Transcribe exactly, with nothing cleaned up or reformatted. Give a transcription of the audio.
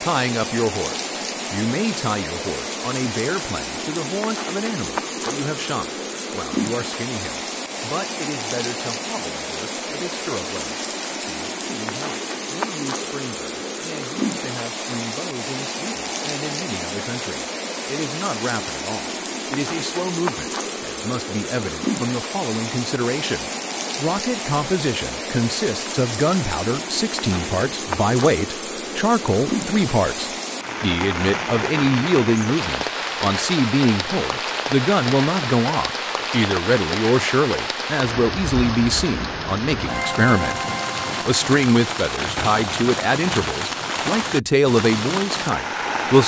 Tying up your horse. You may tie your horse on a bear plank to the horn of an animal that you have shot while you are skinning him, but it is better to hobble the horse with a stirrup leather. See team help. They use spring bows and used to have spring bows in Sweden and in many other countries. It is not rapid at all. It is a slow movement, as must be evident from the following consideration. Rocket composition consists of gunpowder sixteen parts by weight, charcoal three parts. Ye admit of any yielding movement. On C being pulled, the gun will not go off, either readily or surely, as will easily be seen on making experiment. A string with feathers tied to it at intervals, like the tail of a boy's kite, will